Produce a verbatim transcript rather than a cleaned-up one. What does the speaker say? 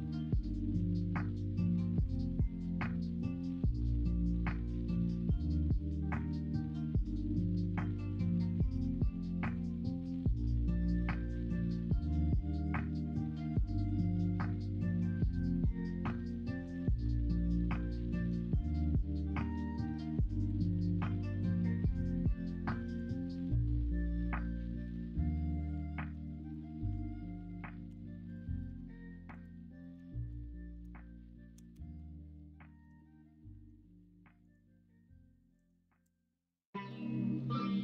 (no speech)